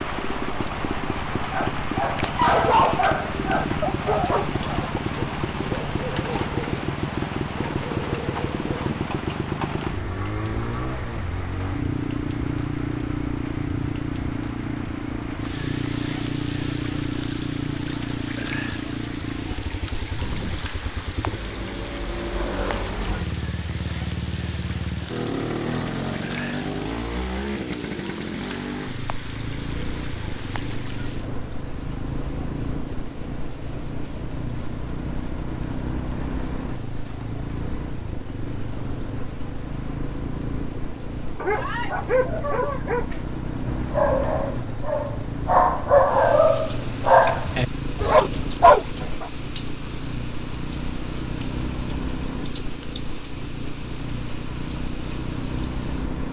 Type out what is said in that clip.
(no speech)